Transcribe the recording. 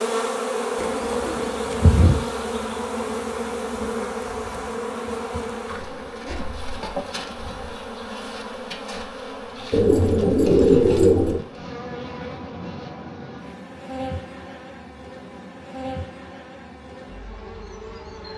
(no speech)